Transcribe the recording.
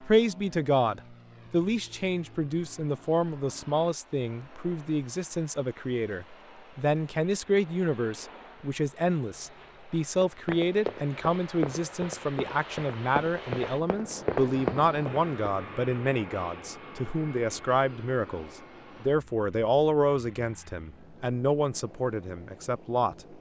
Praise be to God! The least change produced in the form of the smallest thing proves the existence of a creator. Then can this great universe, which is endless, be self-created and come into existence from the action of matter and the elements? Believe not in one God, but in many gods, to whom they ascribed miracles. Therefore they all arose against him, and no one supported him except Lot.